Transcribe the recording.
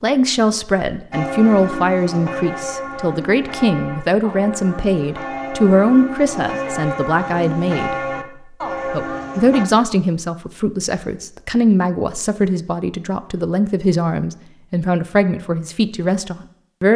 Plagues shall spread, and funeral fires increase, till the great king, without a ransom paid, to her own Chrysa sends the black-eyed maid. Oh, without exhausting himself with fruitless efforts, the cunning Magua suffered his body to drop to the length of his arms, and found a fragment for his feet to rest on.